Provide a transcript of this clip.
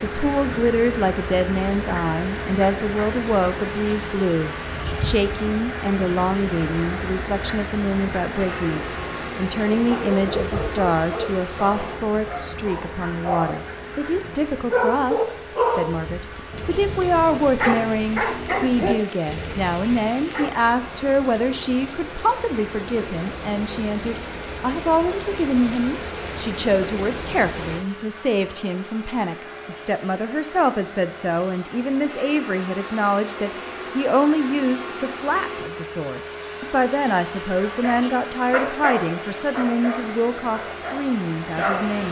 The pool glittered like a dead man's eye, and as the world awoke, a breeze blew, shaking and elongating the reflection of the moon without breaking it, and turning the image of the star to a phosphoric streak upon the water. "It is difficult for us," said Margaret, "but if we are worth marrying, we do guess." Now and then he asked her whether she could possibly forgive him, and she answered, "I have already forgiven you, Henry." She chose her words carefully, and so saved him from panic. His stepmother herself had said so, and even Miss Avery had acknowledged that he only used the flat of the sword. By then, I suppose, the man got tired of hiding, for suddenly Mrs. Wilcox screamed out his name.